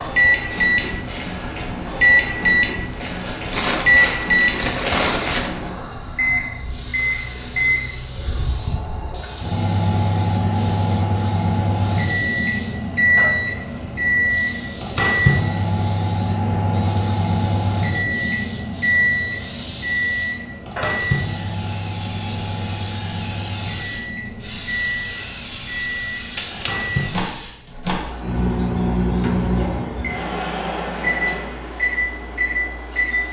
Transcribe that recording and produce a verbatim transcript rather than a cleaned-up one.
(no speech)